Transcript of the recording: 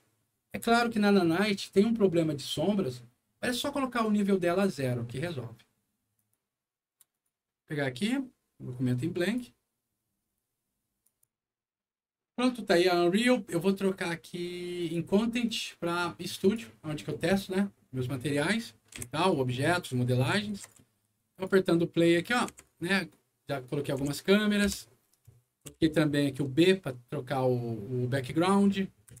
É claro que na Nanite tem um problema de sombras, mas é só colocar o nível dela a 0 que resolve. Vou pegar aqui, o documento em blank. Pronto, tá aí a Unreal. Eu vou trocar aqui em Content para Studio, onde que eu testo, né? Meus materiais e tal, objetos, modelagens. Tô apertando o play aqui, ó, né? Já coloquei algumas câmeras. Coloquei também aqui o B para trocar o background.